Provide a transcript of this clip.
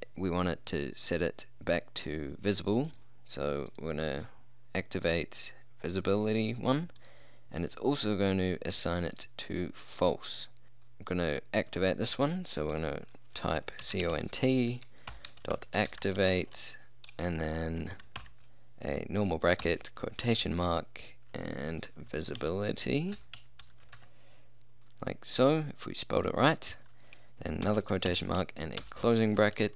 we want it to set it back to visible, so we're going to activate visibility 1, and it's also going to assign it to false. I'm going to activate this one, so we're going to type cont.activate and then a normal bracket, quotation mark, and visibility, like so. If we spelled it right, then another quotation mark and a closing bracket,